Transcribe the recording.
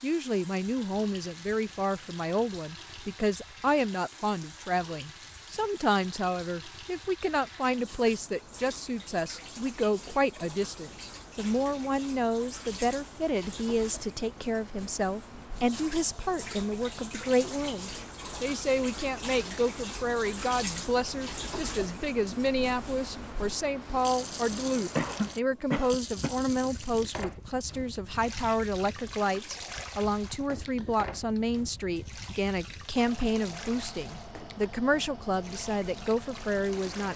Usually my new home isn't very far from my old one because I am not fond of traveling. Sometimes, however, if we cannot find a place that just suits us, we go quite a distance. The more one knows, the better fitted he is to take care of himself and do his part in the work of the great world. They say we can't make Gopher Prairie, God bless her, just as big as Minneapolis or St. Paul or Duluth. They were composed of ornamental posts with clusters of high-powered electric lights. Along 2 or 3 blocks on Main Street began a campaign of boosting. The commercial club decided that Gopher Prairie was not